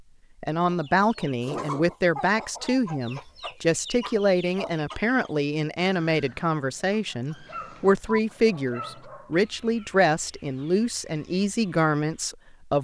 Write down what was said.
and on the balcony and with their backs to him, gesticulating and apparently in animated conversation, were 3 figures, richly dressed in loose and easy garments of